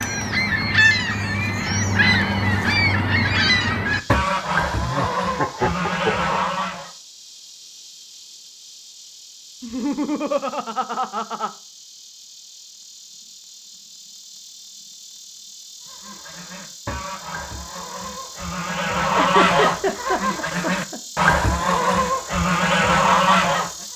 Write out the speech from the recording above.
(no speech)